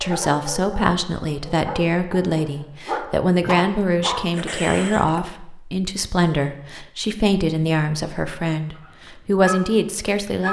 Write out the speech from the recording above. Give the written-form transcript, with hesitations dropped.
herself so passionately to that dear, good lady that when the grand barouche came to carry her off into splendor, she fainted in the arms of her friend, who was indeed scarcely less